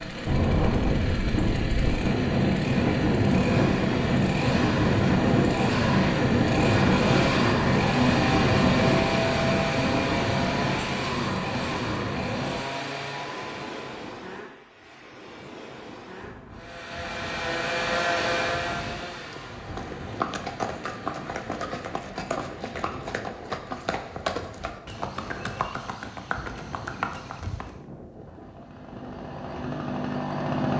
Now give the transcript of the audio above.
(no speech)